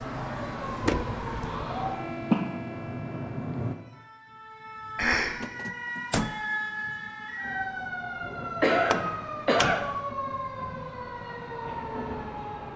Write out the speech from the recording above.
(no speech)